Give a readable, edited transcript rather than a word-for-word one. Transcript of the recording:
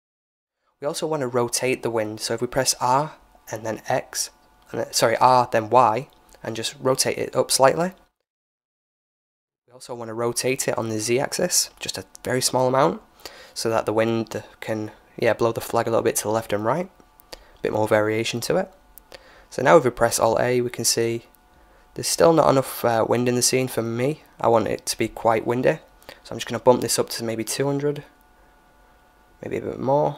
We also want to rotate the wind, so if we press R and then R then Y and just rotate it up slightly. We also want to rotate it on the Z axis, just a very small amount, so that the wind can blow the flag a little bit to the left and right, a bit more variation to it. So now if we press Alt A, we can see there's still not enough wind in the scene for me. I want it to be quite windy, so I'm just going to bump this up to maybe 200, maybe a bit more.